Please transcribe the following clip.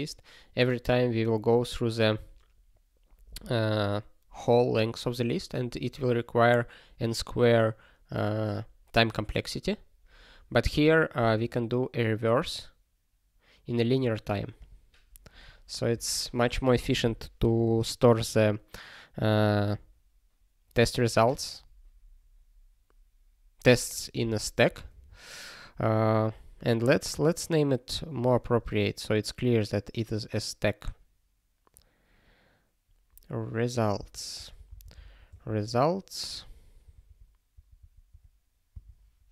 every time we will go through the whole length of the list, and it will require n square time complexity. But here we can do a reverse in a linear time. So it's much more efficient to store the tests in a stack. And let's name it more appropriate, so it's clear that it is a stack. Results.